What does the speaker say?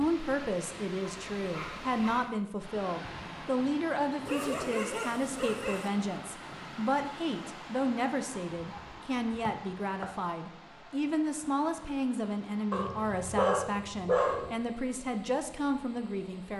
own purpose, it is true, had not been fulfilled. The leader of the fugitives had escaped their vengeance. But hate, though never sated, can yet be gratified. Even the smallest pangs of an enemy are a satisfaction, and the priest had just come from the grieving pharaoh.